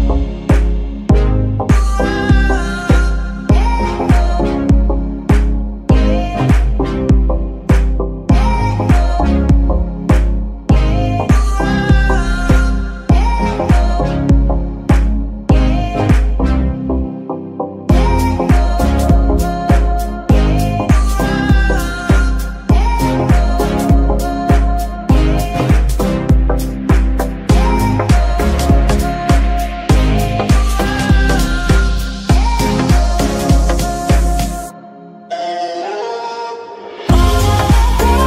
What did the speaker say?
(no speech)